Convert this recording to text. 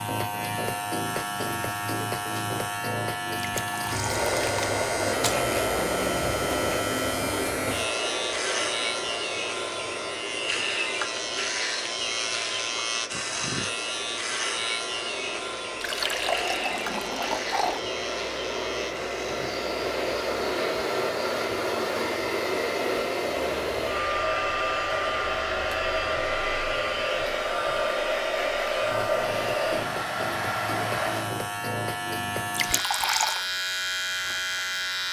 (no speech)